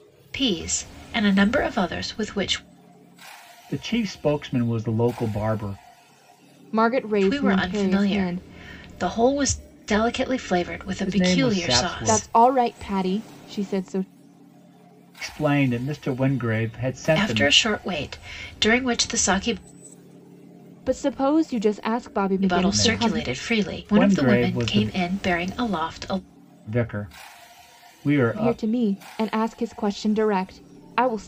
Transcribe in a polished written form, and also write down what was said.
peas, and a number of others with which the chief spokesman was the local barber. Margaret raised we were unfamiliar. The whole was delicately flavored with a peculiar sauce. That's all right, Patty, she said so. Explained that Mr. Wingrave had sent them. After a short wait, during which the sake but suppose you just ask Bobby McGinnis. The bottle circulated freely. One of the women came in bearing aloft a vicar. We are here to me and ask his question direct. I will